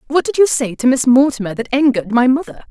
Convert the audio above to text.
What did you say to Miss Mortimer that angered my mother?